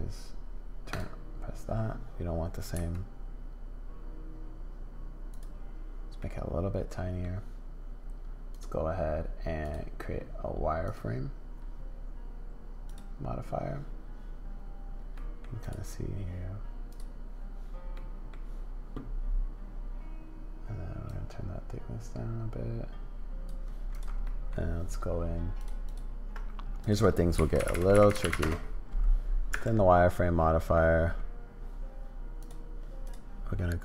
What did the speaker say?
Press that. We don't want the same. Let's make it a little bit tinier. Let's go ahead and create a wireframe modifier. You can kind of see here. And then we're going to turn that thickness down a bit. And let's go in. Here's where things will get a little tricky. Then the wireframe modifier. We're going to